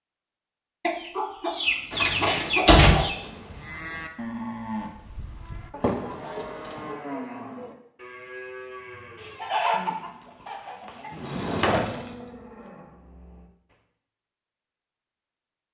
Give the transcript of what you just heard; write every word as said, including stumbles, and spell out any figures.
(no speech)